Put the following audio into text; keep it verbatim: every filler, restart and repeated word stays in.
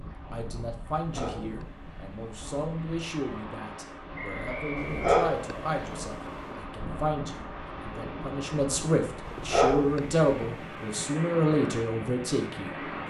I did not find you here. I most solemnly assure you that wherever you try to hide yourself, I can find you, and that punishment swift, sure and terrible, will sooner or later overtake you.